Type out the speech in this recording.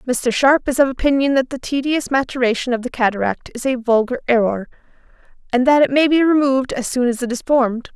Mr. Sharp is of opinion that the tedious maturation of the cataract is a vulgar error, and that it may be removed as soon as it is formed.